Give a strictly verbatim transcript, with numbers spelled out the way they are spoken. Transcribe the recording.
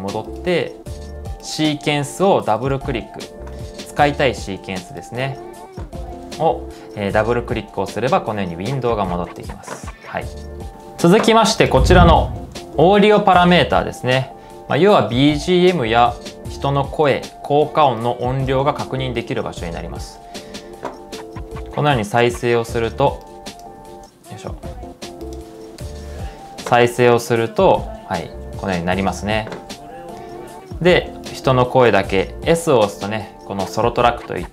戻ってシーケンスをダブルクリック、使いたいシーケンスですねを、えー、ダブルクリックをすればこのようにウィンドウが戻ってきます。はい、続きましてこちらのオーディオパラメーターですね。まあ、要は ビージーエム や人の声、効果音の音量が確認できる場所になります。このように再生をすると、よいしょ、再生をすると、はい、このようになりますね。で、人の声だけ エス を押すとね、このソロトラックといっ